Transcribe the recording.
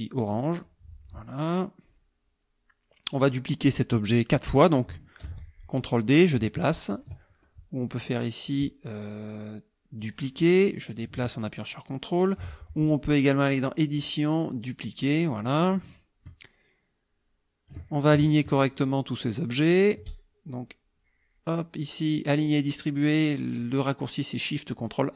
orange. Voilà. On va dupliquer cet objet 4 fois, donc CTRL D, je déplace. Ou on peut faire ici dupliquer, je déplace en appuyant sur CTRL. Ou on peut également aller dans édition, dupliquer, voilà. On va aligner correctement tous ces objets. Donc hop, ici, aligner et distribuer, le raccourci c'est Shift CTRL